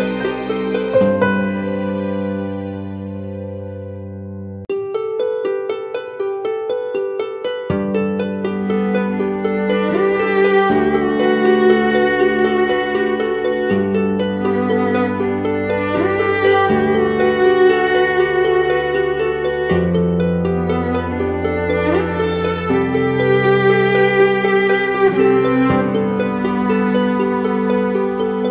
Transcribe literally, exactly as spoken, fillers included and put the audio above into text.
(no speech)